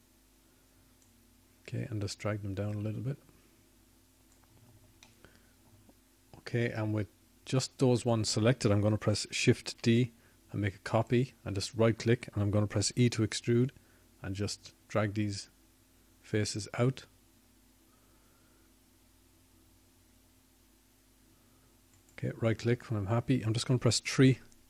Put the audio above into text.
Okay, and just drag them down a little bit. Okay, and with just those ones selected, I'm going to press Shift D and make a copy, and just right click, and I'm going to press E to extrude and just drag these faces out. Okay, right click when I'm happy. I'm just going to press 3